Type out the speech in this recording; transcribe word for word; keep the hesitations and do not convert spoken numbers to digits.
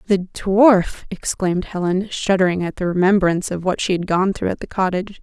"The dwarf!" exclaimed Helen, shuddering at the remembrance of what she had gone through at the cottage.